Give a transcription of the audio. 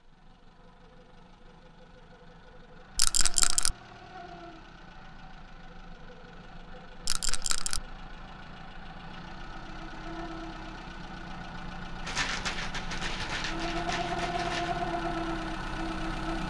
(no speech)